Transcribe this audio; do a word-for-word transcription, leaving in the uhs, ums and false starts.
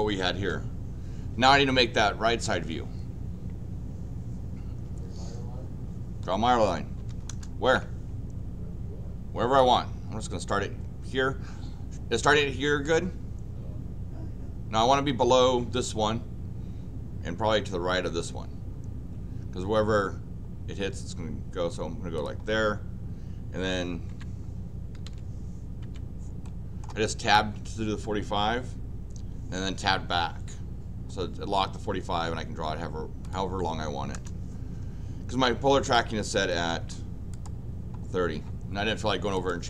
we had here. Now I need to make that right side view. Draw my line. Where? Wherever I want. I'm just going to start it here. Is starting it here good? Now I want to be below this one and probably to the right of this one. Because wherever it hits, it's going to go. So I'm going to go like there. And then I just tabbed to do the forty-five and then tabbed back. So it locked the forty-five and I can draw it however, however long I want it. Because my polar tracking is set at thirty. And I didn't feel like going over and